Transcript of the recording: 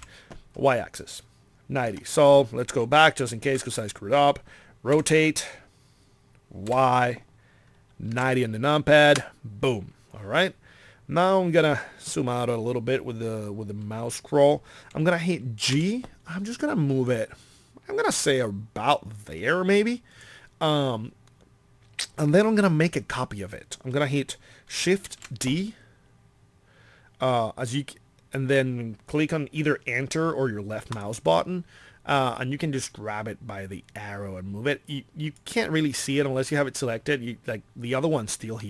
Y-axis, 90. So let's go back just in case because I screwed up. Rotate, Y, 90 on the numpad. Boom. All right. Now I'm gonna zoom out a little bit with the mouse scroll. I'm gonna hit G. I'm just gonna move it. I'm gonna say about there maybe. And then I'm gonna make a copy of it. I'm gonna hit Shift D. And then click on either Enter or your left mouse button, and you can just grab it by the arrow and move it. You can't really see it unless you have it selected. Like the other one's still here.